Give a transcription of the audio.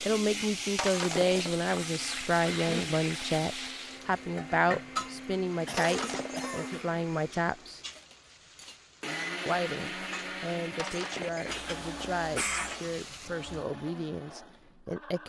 It'll make me think of the days when I was a spry young bunny chap, hopping about, spinning my kites, and flying my tops. Whiting, and the patriarch of the tribe, your personal obedience, and